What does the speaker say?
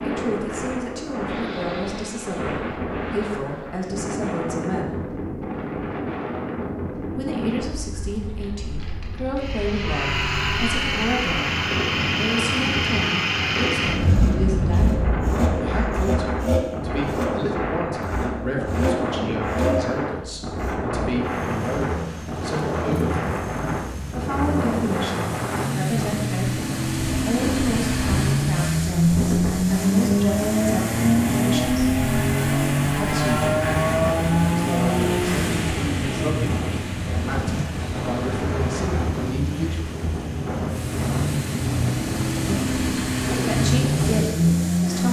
In truth, it seems that 200 people are almost disassembled, hateful as disassemblance of men. When the ages of 16 and 18, girls played with love, as if it were a game, they assume at the time, it is indictable. To be a little wanton, reverence which knew its elegance, and to be involved, somewhat overthrown. The following definition represents only the most common found examples and the most general definitions. Is looking at matter by referencing an individual. That cheap